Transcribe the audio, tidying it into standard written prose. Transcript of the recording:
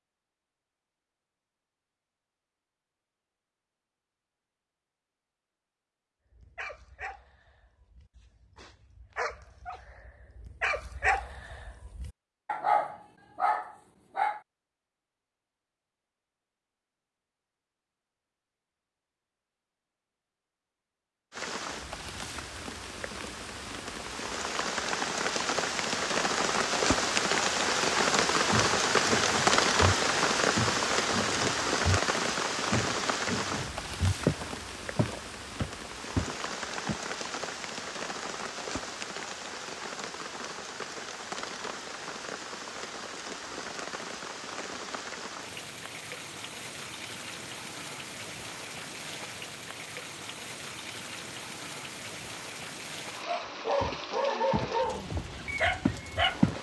(no speech)